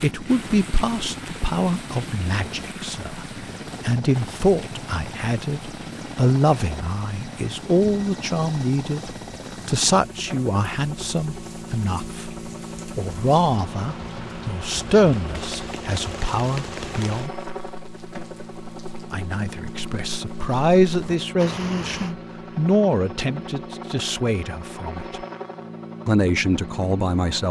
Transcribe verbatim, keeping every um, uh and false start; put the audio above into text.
It would be past the power of magic, sir, and in thought I added, a loving eye is all the charm needed, to such you are handsome enough, or rather your sternness has a power beyond. I neither expressed surprise at this resolution, nor attempted to dissuade her from it. Inclination to call by myself